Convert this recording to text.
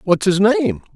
What's his name?